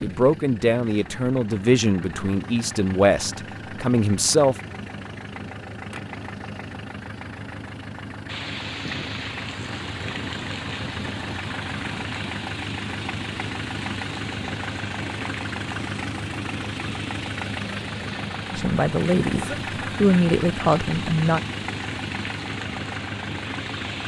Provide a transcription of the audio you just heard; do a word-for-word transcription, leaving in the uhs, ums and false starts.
He'd broken down the eternal division between East and West, coming himself by the ladies, who immediately called him a nut.